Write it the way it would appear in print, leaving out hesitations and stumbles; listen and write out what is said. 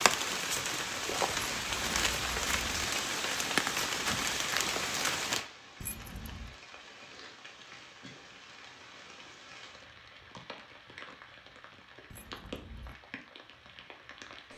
(no speech)